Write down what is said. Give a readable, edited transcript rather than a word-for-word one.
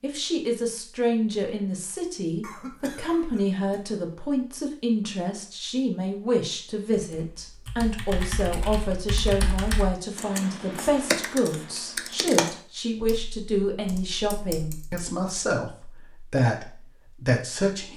If she is a stranger in the city, accompany her to the points of interest she may wish to visit, and also offer to show her where to find the best goods, should she wish to do any shopping. It's myself that such